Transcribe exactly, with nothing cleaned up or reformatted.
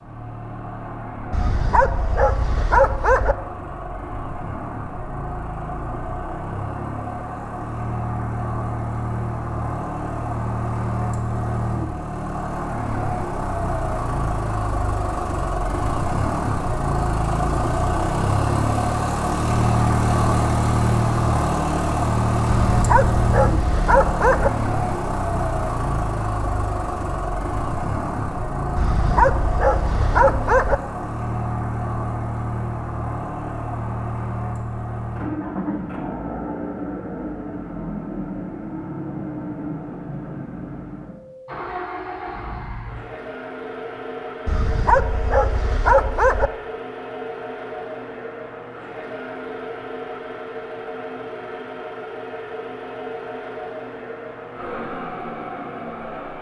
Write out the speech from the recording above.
(no speech)